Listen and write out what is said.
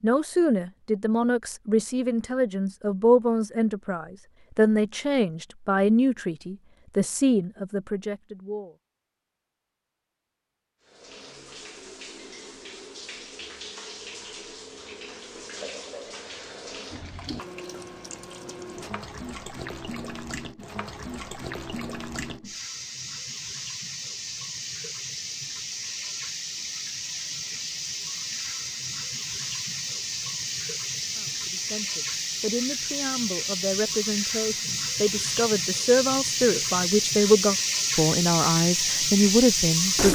No sooner did the monarchs receive intelligence of Bourbon's enterprise than they changed, by a new treaty, the scene of the projected war. But in the preamble of their representation they discovered the servile spirit by which they were governed. For in our eyes, then he would have been